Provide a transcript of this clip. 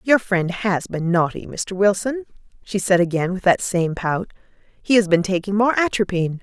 "Your friend has been naughty, Mr. Wilson," she said again with that same pout. "He has been taking more atropine."